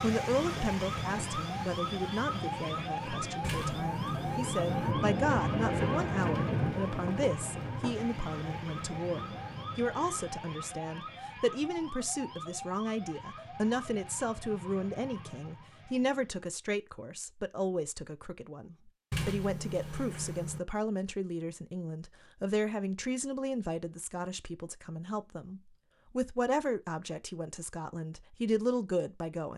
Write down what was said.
When the Earl of Pembroke asked him whether he would not give way to that question for a time, he said, "By God, not for 1 hour," and upon this he and the Parliament went to war. You are also to understand that even in pursuit of this wrong idea, enough in itself to have ruined any king, he never took a straight course, but always took a crooked one. That he went to get proofs against the parliamentary leaders in England of their having treasonably invited the Scottish people to come and help them. With whatever object he went to Scotland, he did little good by going.